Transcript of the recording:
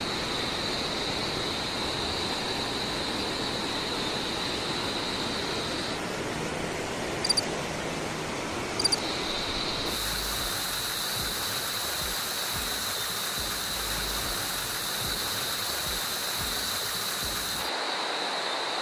(no speech)